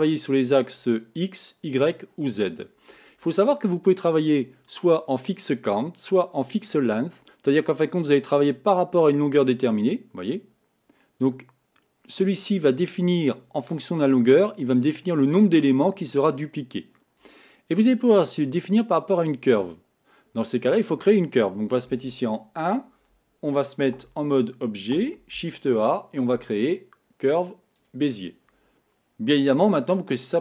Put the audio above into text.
travailler sur les axes X, Y ou Z. Il faut savoir que vous pouvez travailler soit en fixe count, soit en fixe length, c'est-à-dire qu'en fin de compte, vous allez travailler par rapport à une longueur déterminée, vous voyez. Donc, celui-ci va définir, en fonction de la longueur, il va me définir le nombre d'éléments qui sera dupliqué. Et vous allez pouvoir se définir par rapport à une curve. Dans ces cas-là, il faut créer une curve. Donc, on va se mettre ici en 1, on va se mettre en mode objet, Shift A, et on va créer curve Bézier. Bien évidemment, maintenant, vous connaissez ça